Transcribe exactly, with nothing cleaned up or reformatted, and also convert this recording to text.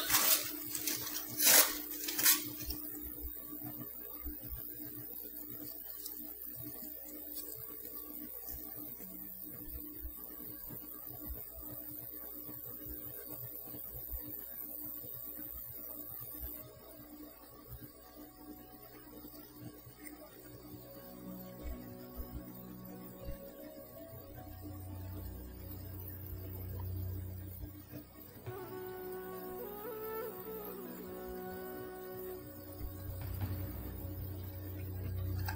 (no speech)